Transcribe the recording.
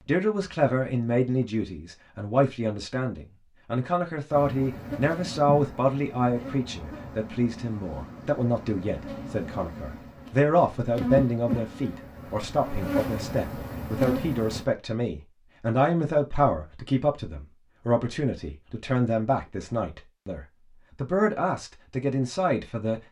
Deirdre was clever in maidenly duties and wifely understanding, and Connachar thought he never saw with bodily eye a creature that pleased him more. "That will not do yet," said Connachar. "They are off without bending of their feet, or stopping of their step, without heed or respect to me, and I am without power to keep up to them, or opportunity to turn them back this night." The bird asked to get inside for the